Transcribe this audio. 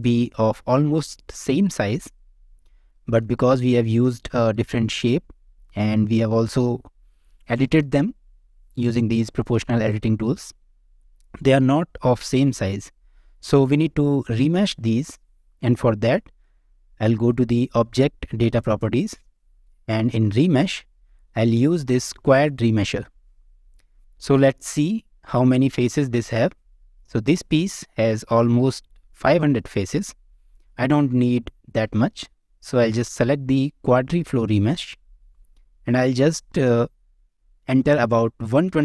be of almost same size, but because we have used a different shape and we have also edited them using these proportional editing tools, they are not of same size. So we need to remesh these, and for that I'll go to the object data properties, and in remesh I'll use this quad remesher. So let's see how many faces this have. So this piece has almost 500 faces. I don't need that much, so I'll just select the quadri flow remesh and I'll just enter about 120